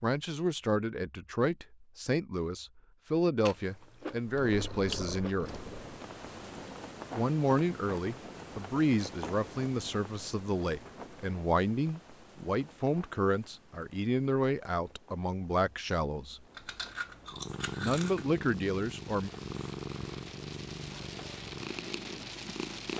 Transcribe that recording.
Ranches were started at Detroit, St. Louis, Philadelphia, and various places in Europe. One morning early, a breeze is ruffling the surface of the lake, and winding, white-foamed currents are eating their way out among black shallows. None but liquor dealers or